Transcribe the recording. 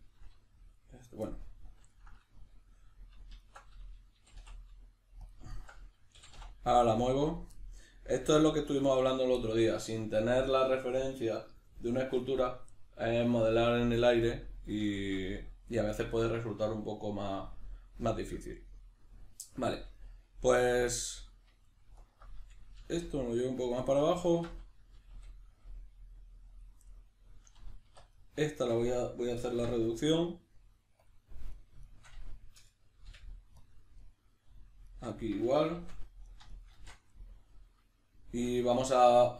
Bueno. Ahora la muevo. Esto es lo que estuvimos hablando el otro día. Sin tener la referencia de una escultura, es modelar en el aire y a veces puede resultar un poco más difícil. Vale, pues esto lo llevo un poco más para abajo. Esta la voy a hacer la reducción. Aquí igual. Y vamos a